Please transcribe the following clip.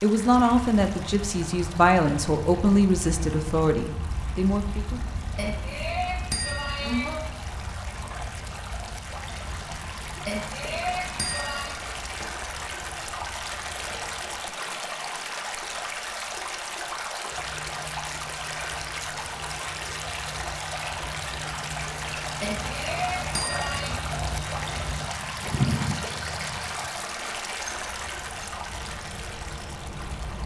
It was not often that the gypsies used violence or openly resisted authority. They more frequently...